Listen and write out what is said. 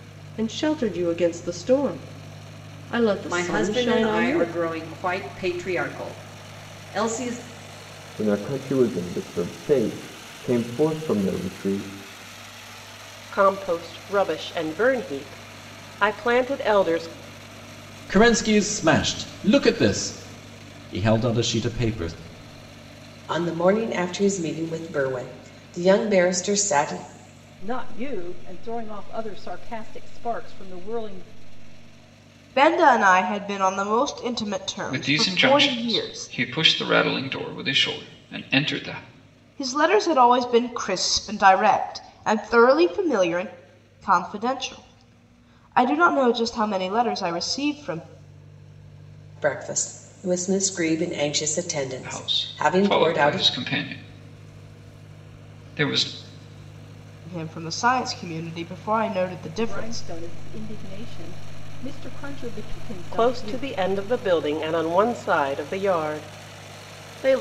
and sheltered you against the storm. I let the sun shine on you. My husband and I are growing quite patriarchal. Elsie's... When our country was in disturbed state, came forth from their retreat. Compost, rubbish, and burn heap. I planted elders. Kerensky is smashed. Look at this. He held out a sheet of paper. On the morning after his meeting with Berwin, the young barrister sat... Not you, and throwing off other sarcastic sparks from the whirling... Benda and I had been on the most intimate terms with these for 40 years. He pushed the rattling door with his shoulder and entered the house. His letters had always been crisp and direct, and thoroughly familiar and confidential. I do not know just how many letters I received from breakfast, with Miss Greeb in anxious attendance, house, having poured out his companion. There was him from the science community before I noted the difference. Indignation. Mr. Cruncher betook himself close to the end of the building and on one side of the yard.